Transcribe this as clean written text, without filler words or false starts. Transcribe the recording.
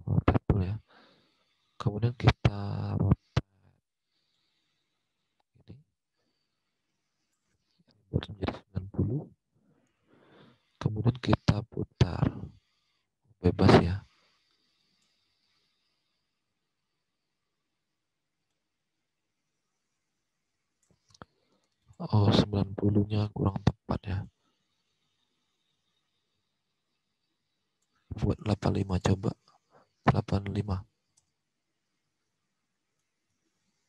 rotate dulu ya. Kemudian kita rotate ini buat menjadi 90. Kemudian kita putar bebas ya. Oh, 90-nya kurang tepat ya. Buat 85 coba. 85.